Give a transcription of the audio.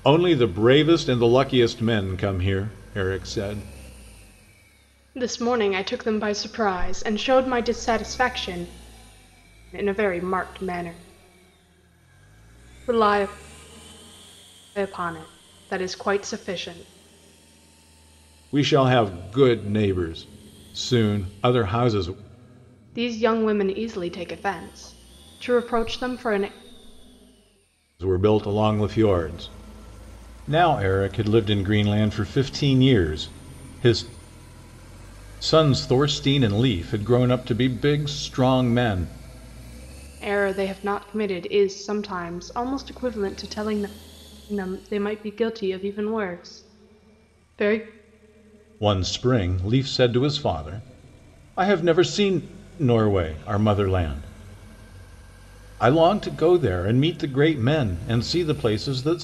Only the bravest and the luckiest men come here, Eric said. This morning I took them by surprise and showed my dissatisfaction in a very marked manner. Rely upon it. That is quite sufficient. We shall have good neighbors. Soon, other houses. These young women easily take offense. To reproach them for an... were built along the fjords. Now Eric had lived in Greenland for 15 years. His sons Thorstein and Leif had grown up to be big, strong men. Error they have not committed is sometimes almost equivalent to telling them they might be guilty of even worse. One spring, Leif said to his father, "I have never seen Norway, our motherland. I long to go there and meet the great men and see the places that